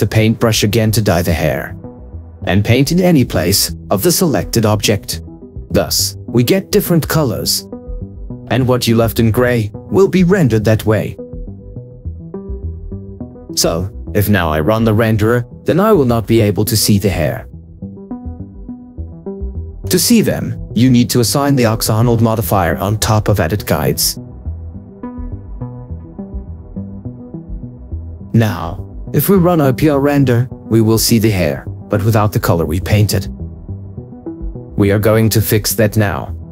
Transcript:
the paintbrush again to dye the hair, and paint in any place of the selected object. Thus, we get different colors, and what you left in gray will be rendered that way. So, if now I run the renderer, then I will not be able to see the hair. To see them, you need to assign the Oxonald modifier on top of Edit Guides. Now, if we run OPR render, we will see the hair, but without the color we painted. We are going to fix that now.